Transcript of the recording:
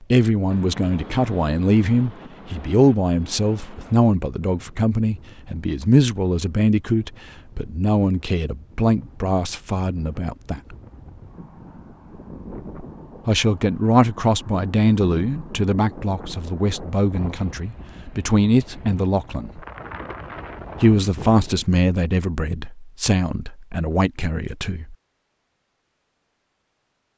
Everyone was going to cut away and leave him. He'd be all by himself, with no one but the dog for company, and be as miserable as a bandicoot, but no one cared a blank brass farden about that. I shall get right across by Dandaloo to the back blocks of the West Bogan country, between it and the Lachlan. He was the fastest mare they'd ever bred, sound, and a weight carrier too.